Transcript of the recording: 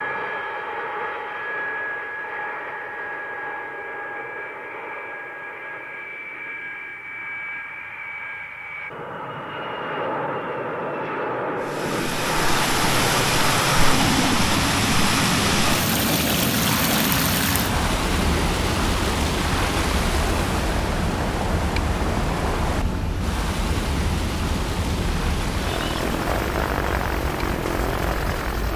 (no speech)